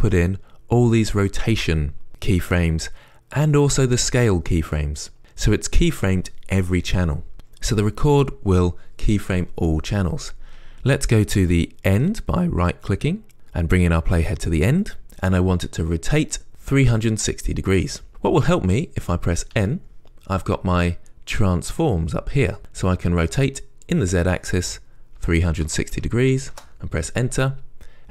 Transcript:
put in all these rotation keyframes and also the scale keyframes. So it's keyframed every channel. So the record will keyframe all channels. Let's go to the end by right-clicking and bringing our playhead to the end, and I want it to rotate 360 degrees. What will help me if I press N, I've got my transforms up here, so I can rotate in the Z-axis 360 degrees and press enter,